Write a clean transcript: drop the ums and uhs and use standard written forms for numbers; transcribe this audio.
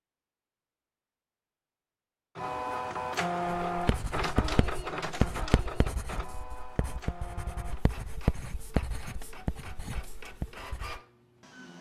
(no speech)